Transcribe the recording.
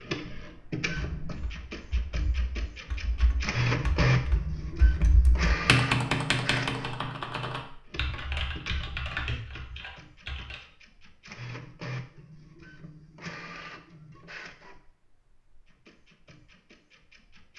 (no speech)